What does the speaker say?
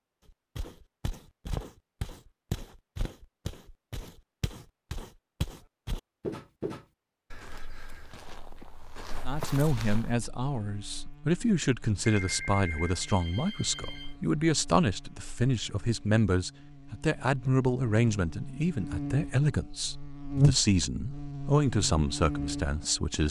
Not know him as ours. But if you should consider the spider with a strong microscope, you would be astonished at the finish of his members, at their admirable arrangement, and even at their elegance. The season, owing to some circumstance which is